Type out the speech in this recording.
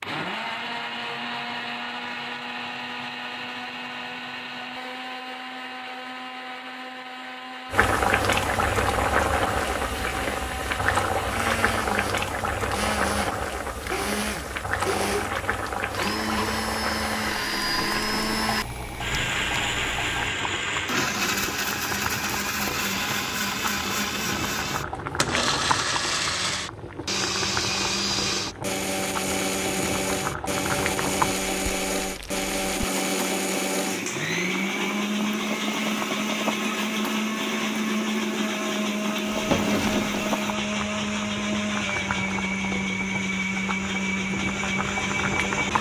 (no speech)